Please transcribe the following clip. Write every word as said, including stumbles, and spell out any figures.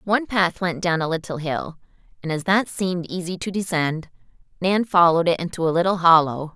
One path went down a little hill, and as that seemed easy to descend, Nan followed it into a little hollow